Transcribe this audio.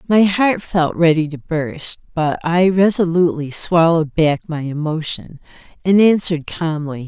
My heart felt ready to burst, but I resolutely swallowed back my emotion and answered calmly,